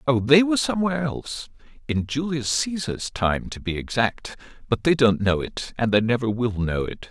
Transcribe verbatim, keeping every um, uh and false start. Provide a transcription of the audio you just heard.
Oh, they were somewhere else. In Julius Caesar's time, to be exact. But they don't know it, and they never will know it.